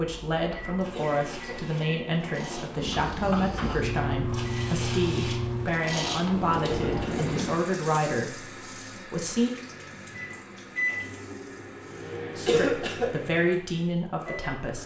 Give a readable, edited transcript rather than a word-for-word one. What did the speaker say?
which led from the forest to the main entrance of the Chateau Metzengerstein, a steed, bearing an unbonneted and disordered rider, was seen the very demon of the tempest.